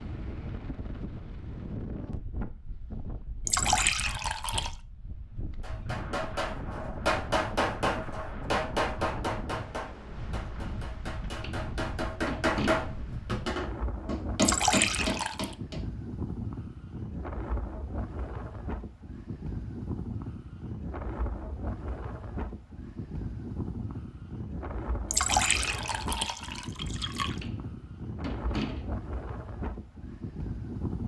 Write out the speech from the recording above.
(no speech)